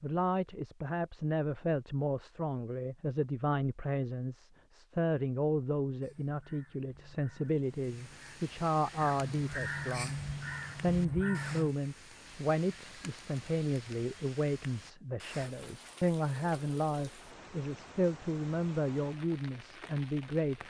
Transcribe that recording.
The light is perhaps never felt more strongly as a divine presence, stirring all those inarticulate sensibilities which are our deepest life, than in these moments when it instantaneously awakens the shadows. The thing I have in life is still to remember your goodness and be grateful.